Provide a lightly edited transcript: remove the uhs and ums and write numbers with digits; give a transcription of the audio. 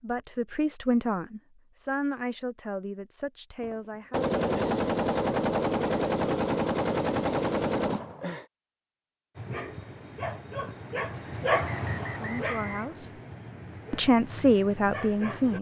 But the priest went on, "Son, I shall tell thee that such tales I have come to our house. Chance see without being seen.